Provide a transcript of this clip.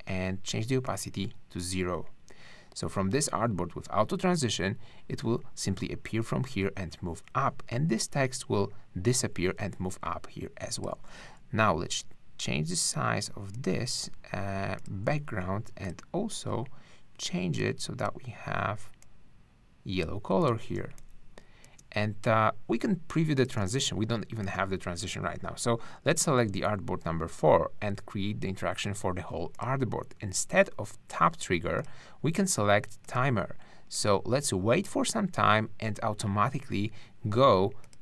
and change the opacity to 0. So from this artboard with auto transition, it will simply appear from here and move up, and this text will disappear and move up here as well. Now let's change the size of this background and also change it so that we have yellow color here. And we can preview the transition. We don't even have the transition right now. So let's select the artboard number 4 and create the interaction for the whole artboard. Instead of tap trigger, we can select timer. So let's wait for some time and automatically go